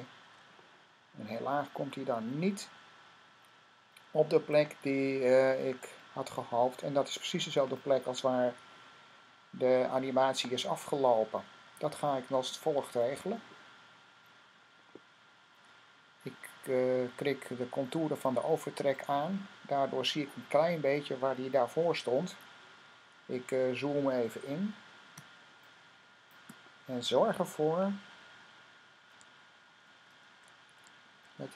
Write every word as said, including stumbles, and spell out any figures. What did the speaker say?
En helaas komt hij dan niet op de plek die uh, ik had gehoopt. En dat is precies dezelfde plek als waar de animatie is afgelopen. Dat ga ik als volgt regelen. Ik uh, klik de contouren van de overtrek aan. Daardoor zie ik een klein beetje waar die daarvoor stond. Ik uh, zoom even in. En zorg ervoor dat